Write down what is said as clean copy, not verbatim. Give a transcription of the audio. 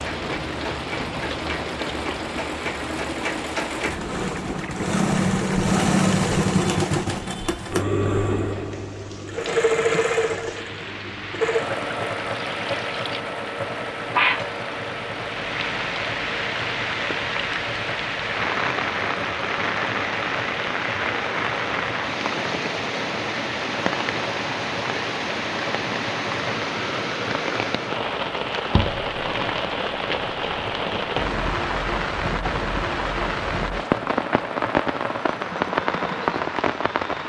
(no speech)